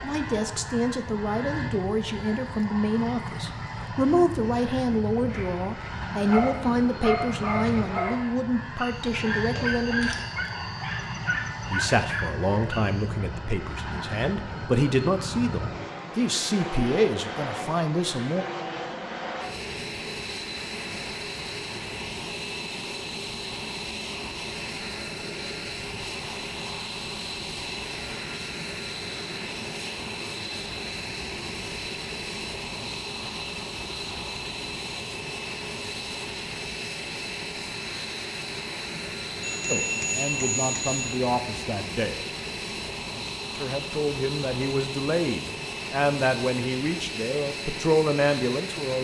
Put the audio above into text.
My desk stands at the right of the door as you enter from the main office. Remove the right-hand lower drawer, and you will find the papers lying on the little wooden partition directly underneath. He sat for a long time looking at the papers in his hand, but he did not see them. These CPAs are going to find this and more. And would not come to the office that day. He had told him that he was delayed, and that when he reached there, a patrol and ambulance were